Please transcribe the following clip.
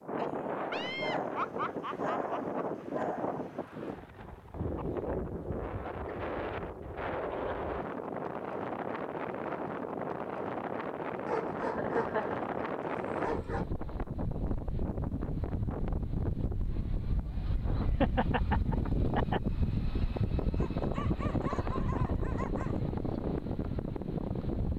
(no speech)